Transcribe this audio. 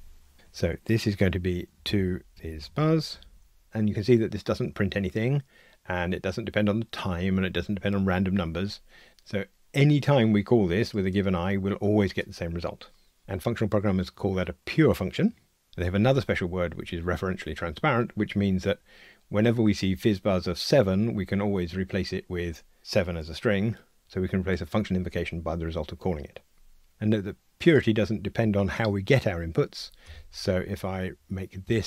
So this is going to be to FizzBuzz, and you can see that this doesn't print anything, and it doesn't depend on the time, and it doesn't depend on random numbers. So any time we call this with a given I, we'll always get the same result. And functional programmers call that a pure function. They have another special word which is referentially transparent, which means that whenever we see FizzBuzz of 7, we can always replace it with 7 as a string, so we can replace a function invocation by the result of calling it. And note that purity doesn't depend on how we get our inputs. So if I make this